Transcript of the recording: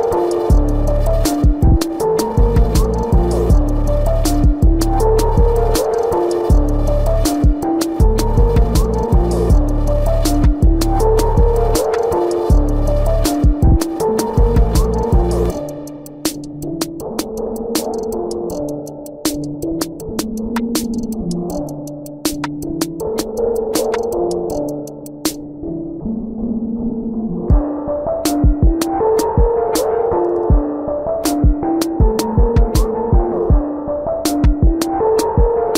(no speech)